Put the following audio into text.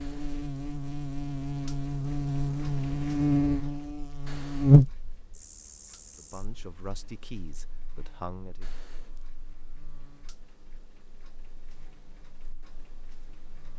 The bunch of rusty keys that hung at his...